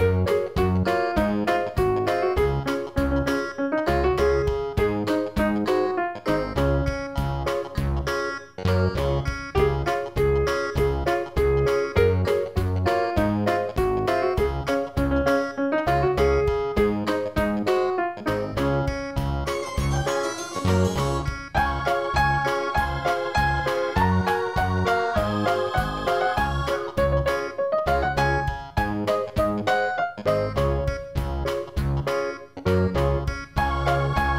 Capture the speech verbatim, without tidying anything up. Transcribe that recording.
(no speech)